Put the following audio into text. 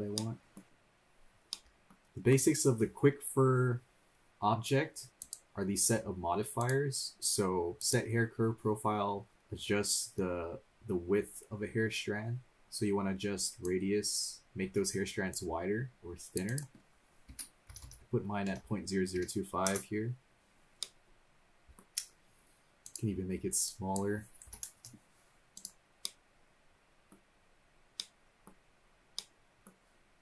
I want. The basics of the QuickFur object are the set of modifiers. So set hair curve profile adjusts the width of a hair strand. So you want to adjust radius, make those hair strands wider or thinner. Put mine at 0.0025 here. Can even make it smaller.